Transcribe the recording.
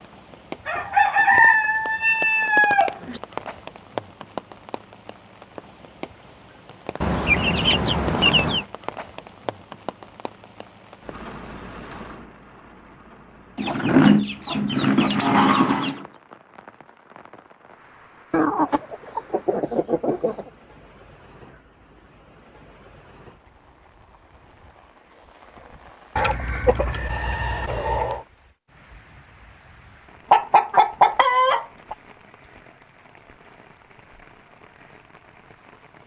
(no speech)